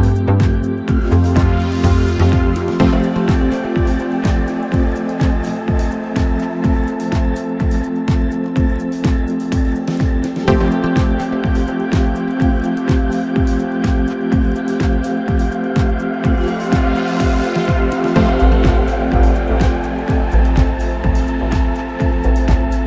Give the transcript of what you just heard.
(no speech)